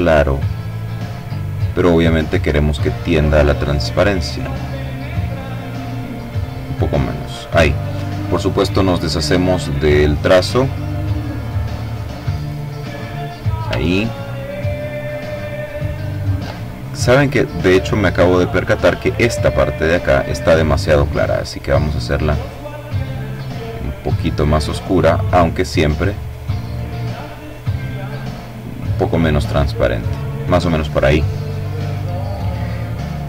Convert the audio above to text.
claro, pero obviamente queremos que tienda a la transparencia. Un poco menos. Ahí. Por supuesto nos deshacemos del trazo. Ahí. Saben que de hecho me acabo de percatar que esta parte de acá está demasiado clara, así que vamos a hacerla un poquito más oscura, aunque siempre un poco menos transparente, más o menos por ahí.